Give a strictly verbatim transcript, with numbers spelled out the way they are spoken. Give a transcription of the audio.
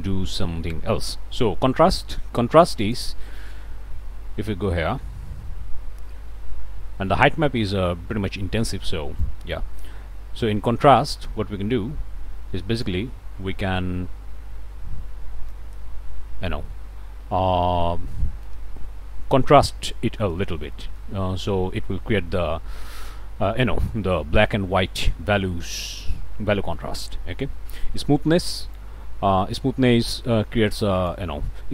do something else. So contrast contrast is, if we go here, and the height map is uh, pretty much intensive, so yeah. So in contrast, what we can do is basically we can, you know, uh, contrast it a little bit, uh, so it will create the uh, you know the black and white values value contrast. Okay, smoothness uh, smoothness uh, creates a uh, you know